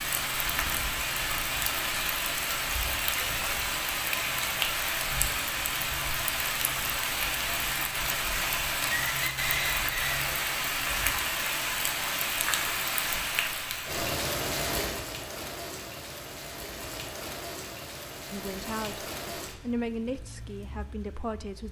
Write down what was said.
and Magnitsky have been deported to